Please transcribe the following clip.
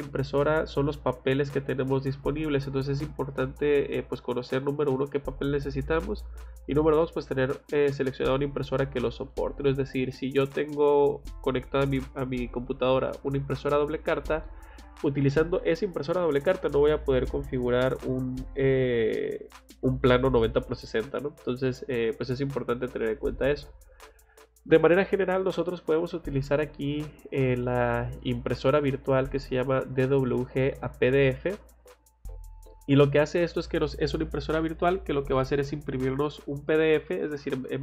impresora son los papeles que tenemos disponibles. Entonces es importante pues conocer, número 1, qué papel necesitamos, y número 2, pues tener seleccionada una impresora que lo soporte. Es decir, si yo tengo conectada a mi computadora una impresora doble carta, utilizando esa impresora doble carta no voy a poder configurar un plano 90x60, ¿no? Entonces pues es importante tener en cuenta eso. De manera general, nosotros podemos utilizar aquí la impresora virtual que se llama DWG a PDF, y lo que hace esto es que es una impresora virtual que lo que va a hacer es imprimirnos un PDF, es decir, en